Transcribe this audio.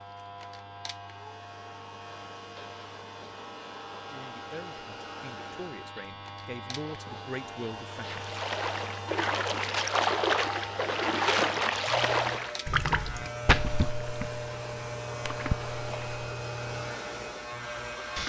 During the early part of Queen Victoria's reign, gave law to the great world of fashion.